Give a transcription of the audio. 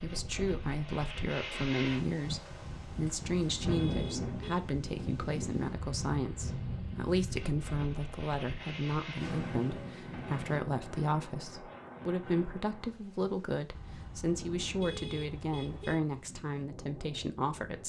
It was true, I had left Europe for many years, and strange changes had been taking place in medical science. At least it confirmed that the letter had not been opened after it left the office. It would have been productive of little good, since he was sure to do it again the very next time the temptation offered itself.